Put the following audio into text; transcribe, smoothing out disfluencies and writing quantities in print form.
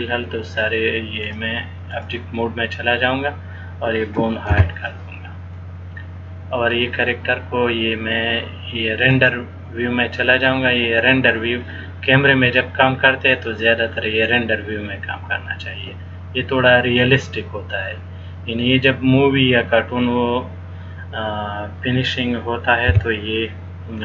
फिलहाल तो सारे ये मैं ऑब्जेक्ट मोड में चला जाऊंगा और ये बोन हाइड कर दूंगा और ये कैरेक्टर को ये रेंडर व्यू में चला जाऊंगा। ये रेंडर व्यू कैमरे में जब काम करते हैं तो ज़्यादातर ये रेंडर व्यू में काम करना चाहिए, ये थोड़ा रियलिस्टिक होता है। ये जब मूवी या कार्टून वो फिनिशिंग होता है तो ये